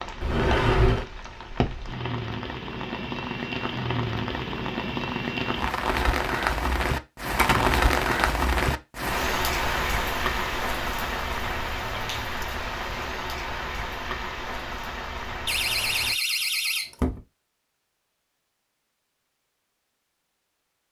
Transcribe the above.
(no speech)